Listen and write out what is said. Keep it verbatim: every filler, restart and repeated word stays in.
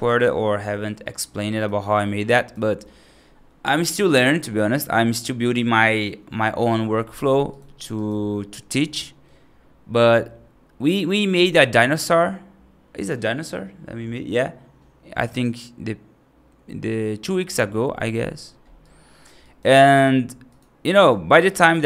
part or haven't explained it about how I made that, but I'm still learning, to be honest. I'm still building my my own workflow to to teach. But we we made a dinosaur. Is a dinosaur that we made? Yeah, I think the the two weeks ago, I guess. And you know, by the time that